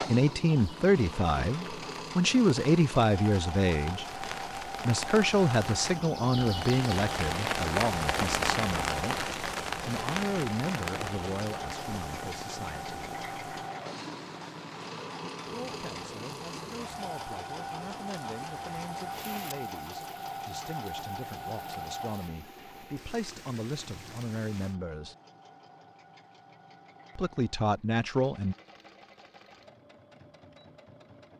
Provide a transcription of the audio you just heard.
In 1835, when she was 85 years of age, Miss Herschel had the signal honor of being elected, along with Mrs. Somerville, an honorary member of the Royal Astronomical Society. The Royal Council has no small pleasure in recommending that the names of 2 ladies, distinguished in different walks of astronomy, be placed on the list of honorary members. Publicly taught natural and